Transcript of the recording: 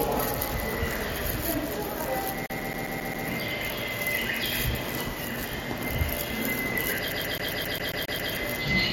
(no speech)